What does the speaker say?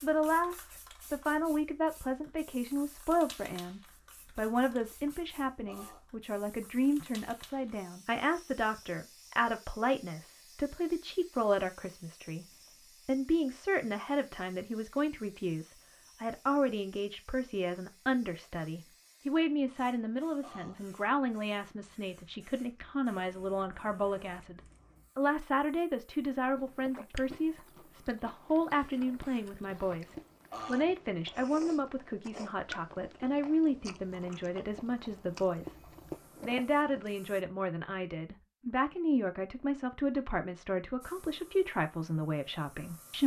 But alas, the final week of that pleasant vacation was spoiled for Anne by one of those impish happenings which are like a dream turned upside down. I asked the doctor, out of politeness, to play the chief role at our Christmas tree, and being certain ahead of time that he was going to refuse, I had already engaged Percy as an understudy. He waved me aside in the middle of a sentence and growlingly asked Miss Snaith if she couldn't economize a little on carbolic acid. Last Saturday, those two desirable friends of Percy's spent the whole afternoon playing with my boys. When they had finished, I warmed them up with cookies and hot chocolate, and I really think the men enjoyed it as much as the boys. They undoubtedly enjoyed it more than I did. Back in New York, I took myself to a department store to accomplish a few trifles in the way of shopping.